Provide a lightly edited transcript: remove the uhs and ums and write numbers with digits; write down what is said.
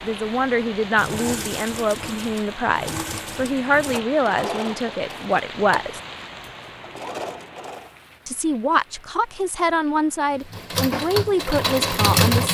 It is a wonder he did not lose the envelope containing the prize, for he hardly realized when he took it what it was. To see Watch cock his head on one side and gravely put his paw on the